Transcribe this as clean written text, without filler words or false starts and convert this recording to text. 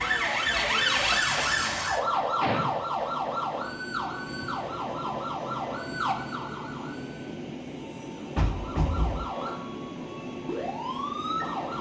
(no speech)